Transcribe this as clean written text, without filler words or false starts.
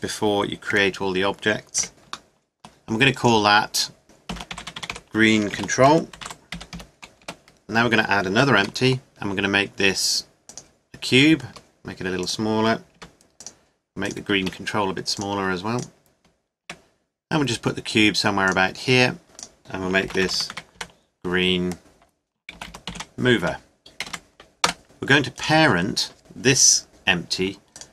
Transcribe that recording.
before you create all the objects. I'm going to call that green control. Now we're going to add another empty, and we're going to make this a cube, make it a little smaller, make the green control a bit smaller as well. And we'll just put the cube somewhere about here, and we'll make this green mover. We're going to parent this empty